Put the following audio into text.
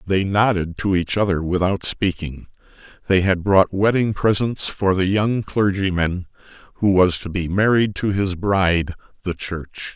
They nodded to each other without speaking. They had brought wedding presents for the young clergyman who was to be married to his bride, the church.